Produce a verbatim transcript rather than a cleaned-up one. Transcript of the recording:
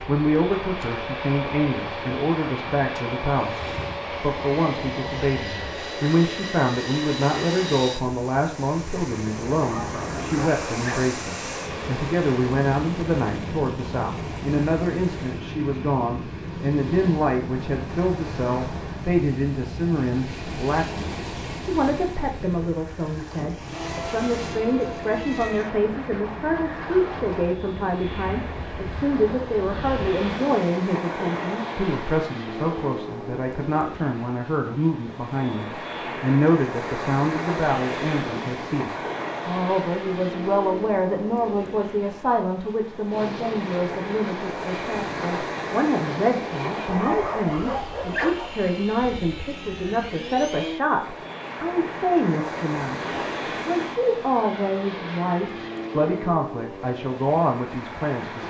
When we overtook her he feigned anger, and ordered us back toward the palace; but for once we disobeyed him, and when she found that we would not let her go upon the last long pilgrimage alone, she wept and embraced us, and together we went out into the night toward the south. In another instant she was gone, and the dim light which had filled the cell faded into Cimmerian laughter. He wanted to pet them a little, so he said. From the strained expressions on their faces and the startled squeaks they gave from time to time, it seemed as if they were hardly enjoying his attention. He was pressing me so closely that I could not turn when I heard a movement behind me, and noted that the sound of the battle anthem had ceased. Moreover, he was well aware that Norwood was the asylum to which the more dangerous of lunatics were transferred. One had a red sash and one green, and each carried knives and pistols enough to set up a shop. I say, Mister March, was he always white? Bloody conflict, I shall go on with these plans to